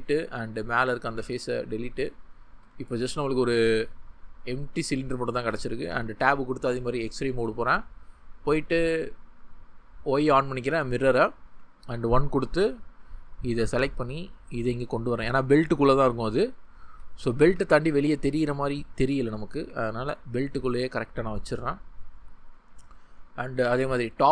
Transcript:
And மேலே இருக்க அந்த ஃபேஸை டெலீட்டு. இப்போ ஜஸ்ட் நம்மளுக்கு ஒரு எம்டி சிலிண்டர் மட்டும் தான் கிடச்சிருக்கு. அண்ட் டேபு கொடுத்து அதே மாதிரி எக்ஸ்ரே மோடு போகிறேன். போயிட்டு ஒய் ஆன் பண்ணிக்கிறேன் மிரரை. அண்ட் 1 கொடுத்து இதை செலக்ட் பண்ணி இதை இங்கே கொண்டு வரேன். ஏன்னா பெல்ட்டுக்குள்ளே தான் இருக்கும் அது. ஸோ பெல்ட்டை தாண்டி வெளியே தெரிகிற மாதிரி தெரியலை நமக்கு, அதனால் பெல்ட்டுக்குள்ளேயே கரெக்டாக நான் வச்சிடுறேன். அண்டு அதே மாதிரி